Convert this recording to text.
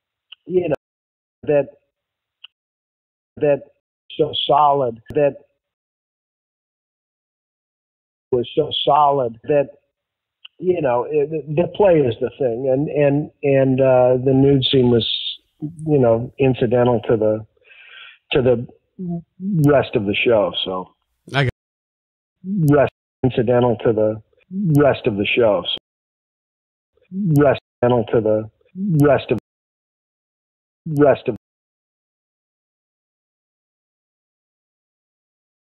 that so solid, that was so solid that, the play is the thing, and the nude scene was, incidental to the rest of the show. So incidental to the rest of the show. Incidental to the rest of.